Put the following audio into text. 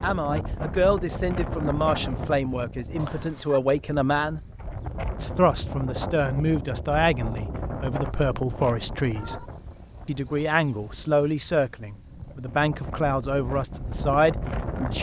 Am I, a girl descended from the Martian flame workers, impotent to awaken a man? Its thrust from the stern moved us diagonally over the purple forest trees. 50-degree angle, slowly circling, with a bank of clouds over us to the side and the